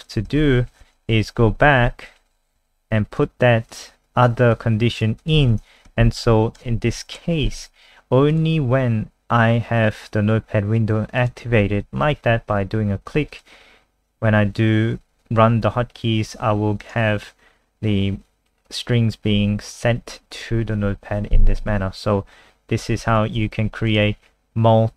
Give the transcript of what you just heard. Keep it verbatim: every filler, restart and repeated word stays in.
to do is go back and put that other condition in. And so in this case, only when I have the notepad window activated like that by doing a click, when I do run the hotkeys, I will have the strings being sent to the notepad in this manner. So this is how you can create multi